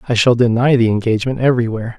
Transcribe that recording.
I shall deny the engagement everywhere.